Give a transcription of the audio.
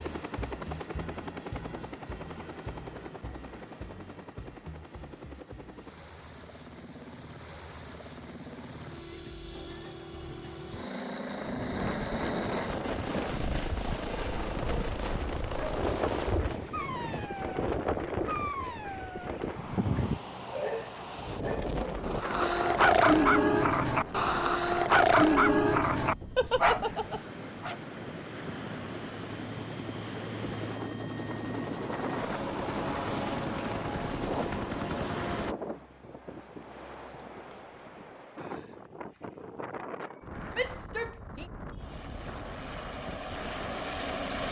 Mr.